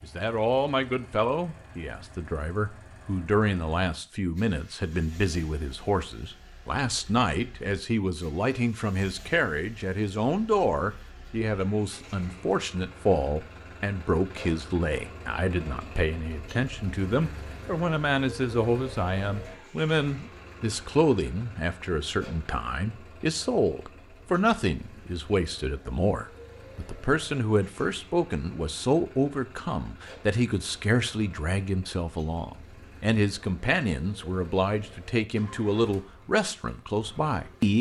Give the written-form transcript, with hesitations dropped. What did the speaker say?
"Is that all, my good fellow?" he asked the driver, who during the last few minutes had been busy with his horses. Last night, as he was alighting from his carriage at his own door, he had a most unfortunate fall and broke his leg. I did not pay any attention to them, for when a man is as old as I am, this clothing, after a certain time, is sold, for nothing is wasted at the morgue. But the person who had first spoken was so overcome that he could scarcely drag himself along, and his companions were obliged to take him to a little restaurant close by.